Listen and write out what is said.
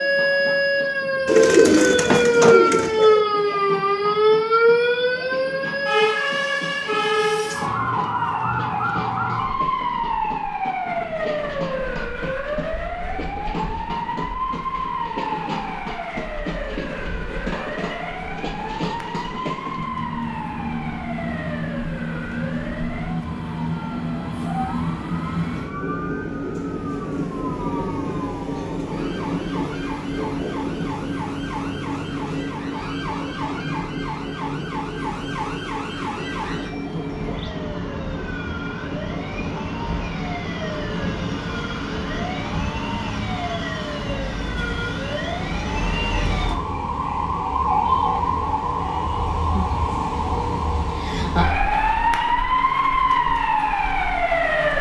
(no speech)